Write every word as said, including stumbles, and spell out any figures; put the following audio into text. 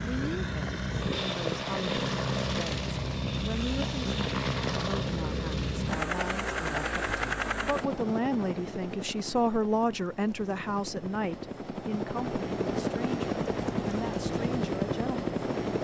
We knew him in those holiday time days when we were content holding our hands, our lives, and our property. What would the landlady think if she saw her lodger enter the house at night in company with a stranger, and that stranger a gentleman?